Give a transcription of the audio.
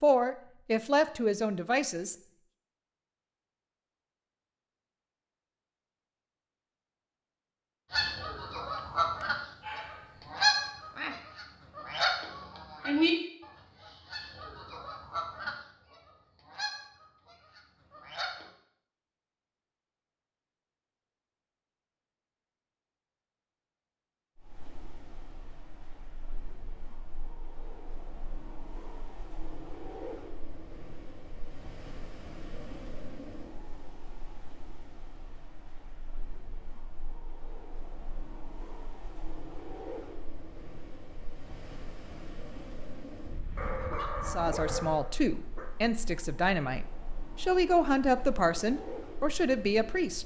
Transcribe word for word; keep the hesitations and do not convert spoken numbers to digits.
For, if left to his own devices, and he saws are small too, and sticks of dynamite. Shall we go hunt up the parson, or should it be a priest?